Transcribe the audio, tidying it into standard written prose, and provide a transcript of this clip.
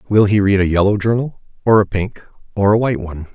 Will he read a yellow journal, or a pink, or a white one?